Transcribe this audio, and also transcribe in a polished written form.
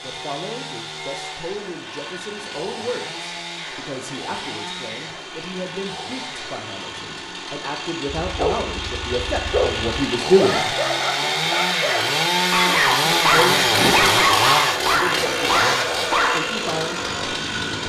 What follows is best told in Jefferson's own words, because he afterwards claimed that he had been duped by Hamilton and acted without knowledge of the effect of what he was doing.